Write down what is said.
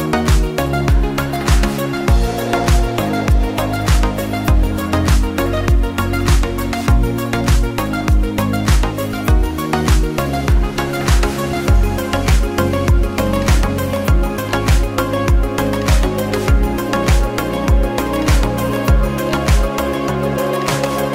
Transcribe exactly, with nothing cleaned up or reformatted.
(no speech)